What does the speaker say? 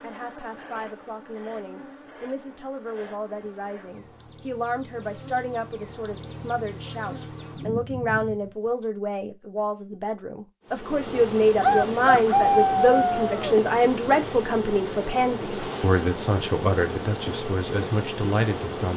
At 5:30 in the morning, when Mrs. Tulliver was already rising, he alarmed her by starting up with a sort of smothered shout, and looking round in a bewildered way at the walls of the bedroom. "Of course you have made up your mind that with those convictions I am dreadful company for Pansy." The word that Sancho uttered, the duchess was as much delighted as Don